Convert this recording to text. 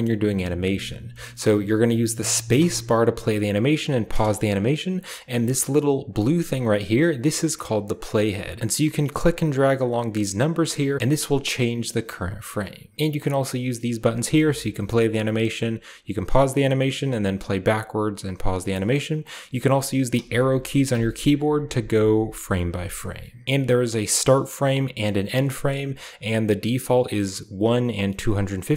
you're doing animation. So you're going to use the space bar to play the animation and pause the animation, and this little blue thing right here, this is called the playhead. And so you can click and drag along these numbers here, and this will change the current frame. And you can also use these buttons here, so you can play the animation, you can pause the animation and then play backwards and pause the animation. You can also use the arrow keys on your keyboard to go frame by frame. And there is a start frame and an end frame, and the default is 1 and 250.